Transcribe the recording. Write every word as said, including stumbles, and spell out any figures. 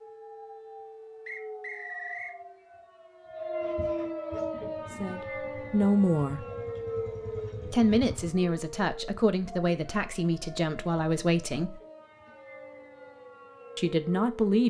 Said, no more. Ten minutes is near as a touch, according to the way the taxi meter jumped while I was waiting. She did not believe